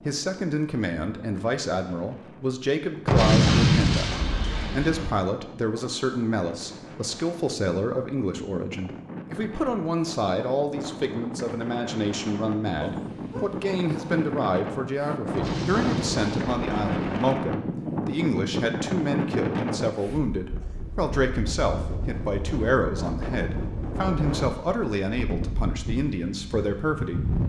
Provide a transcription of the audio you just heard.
His second-in-command and vice-admiral was Jacob Claus Lopenda, and as pilot there was a certain Melis, a skillful sailor of English origin. If we put on one side all these figments of an imagination run mad, what gain has been derived for geography? During a descent upon the island of Mocha, the English had 2 men killed and several wounded, while Drake himself, hit by 2 arrows on the head, found himself utterly unable to punish the Indians for their perfidy.